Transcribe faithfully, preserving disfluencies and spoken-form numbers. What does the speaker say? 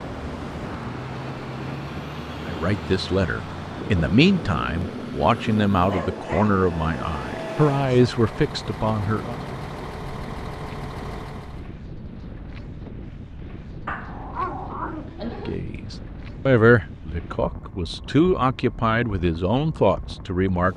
I write this letter. In the meantime, watching them out of the corner of my eye. Her eyes were fixed upon her. Gaze. However, Lecoq was too occupied with his own thoughts to remark